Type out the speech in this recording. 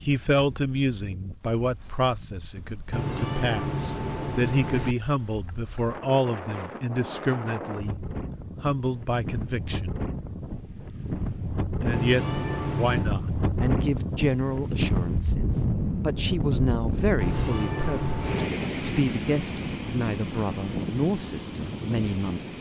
He fell to musing by what process it could come to pass that he could be humbled before all of them indiscriminately, humbled by conviction. And yet, why not? And give general assurances. But she was now very fully purposed to be the guest of neither brother nor sister many months